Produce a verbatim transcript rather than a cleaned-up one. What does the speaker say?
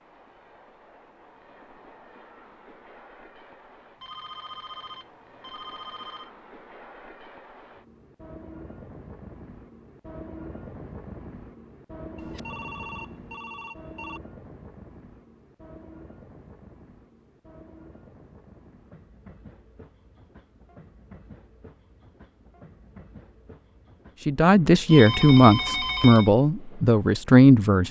She died this year two months. Admirable, though restrained version.